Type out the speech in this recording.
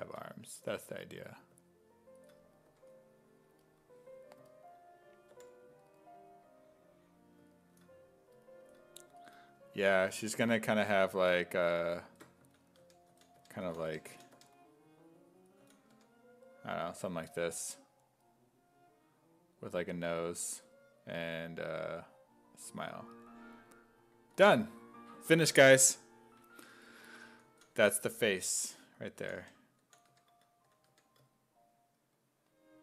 have arms. That's the idea. Yeah, she's gonna kind of have like kind of like, I don't know, something like this with like a nose and a smile. Done. Finished, guys. That's the face right there.